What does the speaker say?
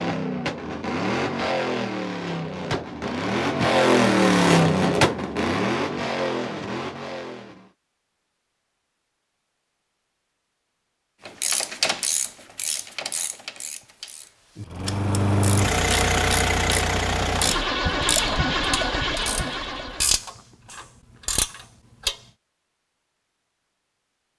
(no speech)